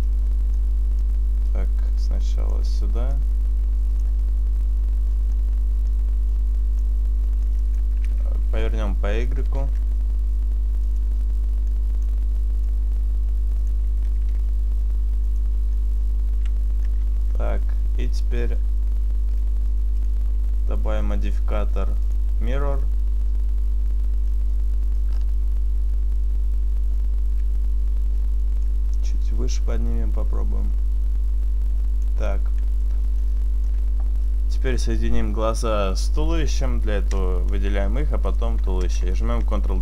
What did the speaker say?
Так, сначала сюда. Повернем по Y. Так, и теперь добавим модификатор Mirror. Чуть выше поднимем, попробуем. Так. Теперь соединим глаза с туловищем. Для этого выделяем их, а потом туловище. И жмем Ctrl+D.